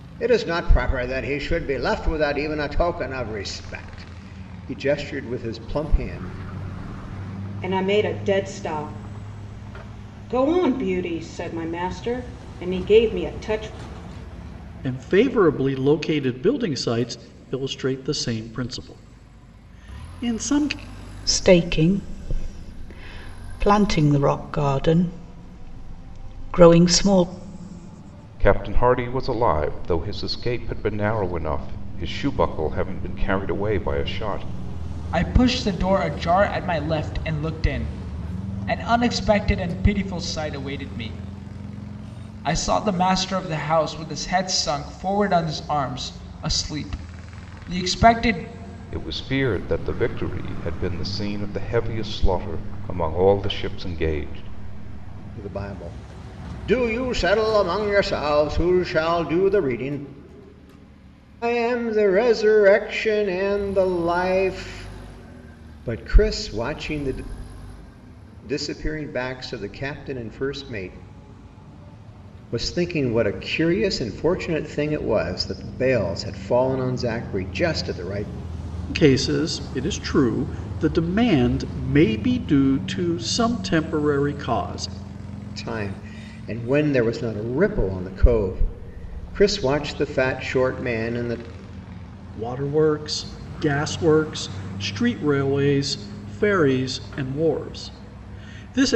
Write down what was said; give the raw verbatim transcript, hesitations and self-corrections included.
It is not proper that he should be left without even a token of respect." He gestured with his plump hand. And I made a dead stop. "Go on, Beauty," said my master, and he gave me a touch. And favorably located building sites illustrate the same principle. In some staking, planting the rock garden, growing small. Captain Hardy was alive, though his escape had been narrow enough, his shoe buckle having been carried away by a shot. I pushed the door ajar at my left and looked in. An unexpected and pitiful sight awaited me. I saw the master of the house with his head sunk forward on his arms, asleep. The expected... It was feared that the Victory had been the scene of the heaviest slaughter among all the ships engaged. The Bible. "Do you settle among yourselves who shall do the reading. I am the resurrection and the life." But Chris, watching the disappearing backs of the captain and first mate, was thinking what a curious and fortunate thing it was that the bales had fallen on Zachary just at the right time. In cases, it is true, the demand may be due to some temporary cause. Time. And when there was not a ripple on the cove, Chris watched the fat, short man in the waterworks, gasworks, street railways, ferries, and wharves.